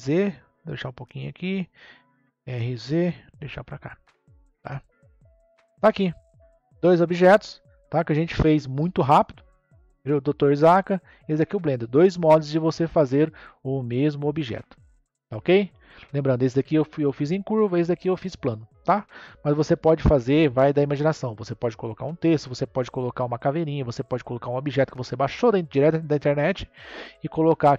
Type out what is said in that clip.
Z, deixar um pouquinho aqui, RZ, deixar para cá. Tá aqui, 2 objetos, tá? Que a gente fez muito rápido. O Dr. Zaka, esse aqui é o Blender. 2 modos de você fazer o mesmo objeto. Tá ok? Lembrando, esse daqui eu fiz em curva, esse daqui eu fiz plano, tá? Mas você pode fazer, vai da imaginação. Você pode colocar um texto, você pode colocar uma caveirinha, você pode colocar um objeto que você baixou direto da internet e colocar